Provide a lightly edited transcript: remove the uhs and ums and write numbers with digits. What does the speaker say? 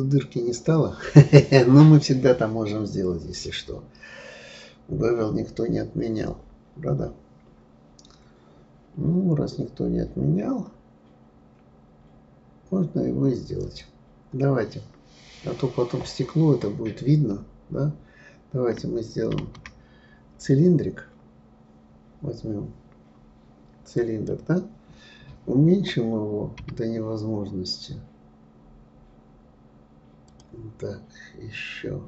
Дырки не стало, но мы всегда там можем сделать, если что. Bevel никто не отменял, правда? Ну, раз никто не отменял, можно его и сделать. Давайте. А то потом стекло это будет видно, да? Давайте мы сделаем цилиндрик. Возьмем цилиндр, да? Уменьшим его до невозможности. Так, еще